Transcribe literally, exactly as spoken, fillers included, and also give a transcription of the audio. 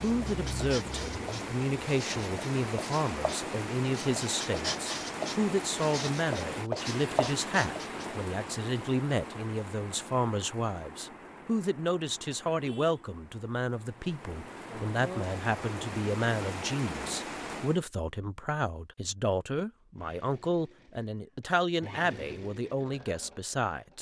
Who had observed communication with any of the farmers on any of his estates? Who that saw the manner in which he lifted his hat when he accidentally met any of those farmers' wives? Who that noticed his hearty welcome to the man of the people when that man happened to be a man of genius, would have thought him proud? His daughter, my uncle, and an Italian abbé were the only guests besides.